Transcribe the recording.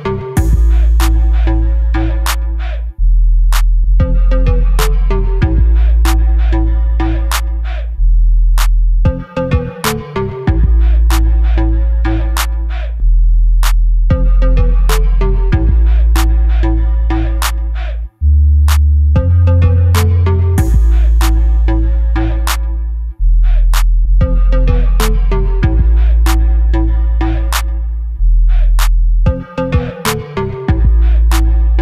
(no speech)